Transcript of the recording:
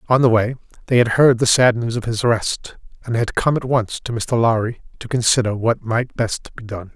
On the way, they had heard the sad news of his arrest, and had come at once to Mr. Lowry to consider what might best be done.